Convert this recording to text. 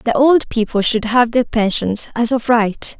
The old people should have their pensions as of right.